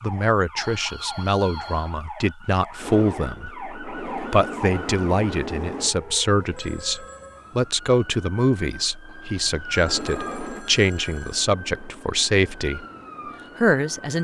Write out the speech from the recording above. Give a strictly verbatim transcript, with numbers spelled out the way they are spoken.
The meretricious melodrama did not fool them, but they delighted in its absurdities. "Let's go to the movies," he suggested, changing the subject for safety. Hers, as an